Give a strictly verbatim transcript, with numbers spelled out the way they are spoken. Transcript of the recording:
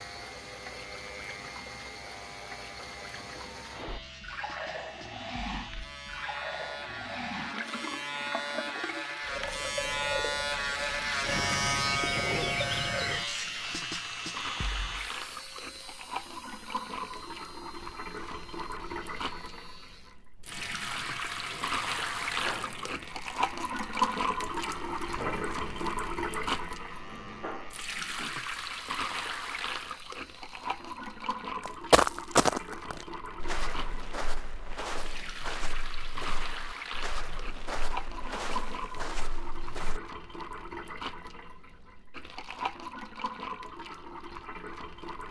(no speech)